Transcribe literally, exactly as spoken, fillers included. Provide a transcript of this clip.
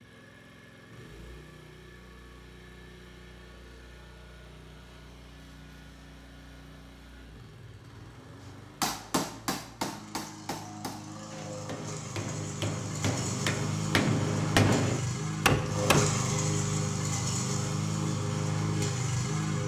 (no speech)